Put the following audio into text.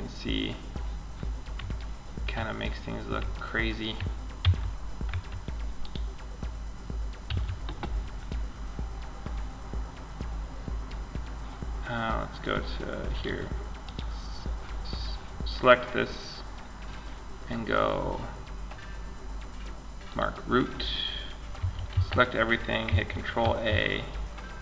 You can see kind of makes things look crazy. Let's go to here, select this and go mark root, select everything, hit Control A,